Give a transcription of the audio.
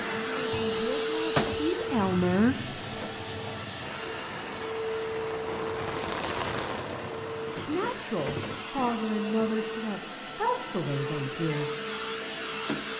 Elmer. Natural, father and mother slept healthfully, they did.